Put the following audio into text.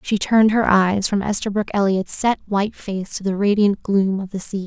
She turned her eyes from Esterbrook Elliott's set white face to the radiant gloom of the sea.